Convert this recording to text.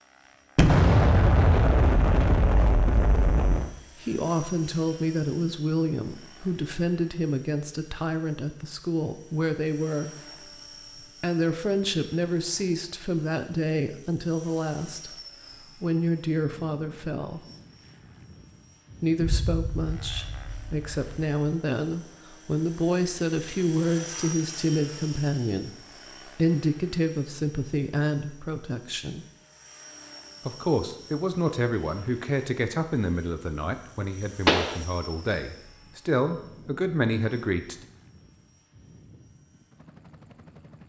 He often told me that it was William who defended him against a tyrant at the school where they were, and their friendship never ceased from that day until the last, when your dear father fell. Neither spoke much, except now and then, when the boy said a few words to his timid companion, indicative of sympathy and protection. Of course, it was not everyone who cared to get up in the middle of the night when he had been working hard all day. Still, a good many had agreed to